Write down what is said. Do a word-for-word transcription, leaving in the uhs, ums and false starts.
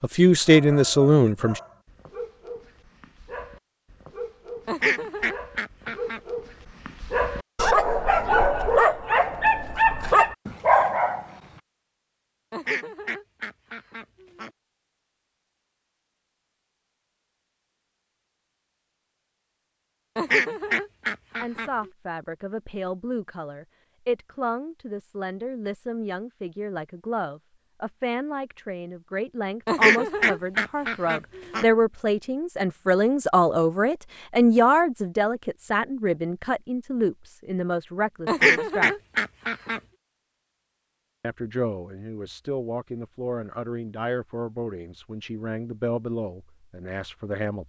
A few stayed in the saloon from and soft fabric of a pale blue color. It clung to the slender, lissom young figure like a glove. A fan-like train of great length almost covered the hearthrug. There were plaitings and frillings all over it, and yards of delicate satin ribbon cut into loops in the most reckless strap. After Joe, and he was still walking the floor and uttering dire forebodings when she rang the bell below and asked for the Hamilton.